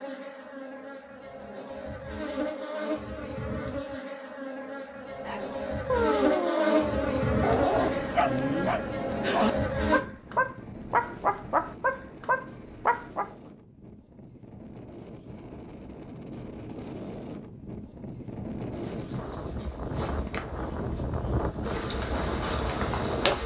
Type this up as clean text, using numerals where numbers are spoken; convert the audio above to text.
(no speech)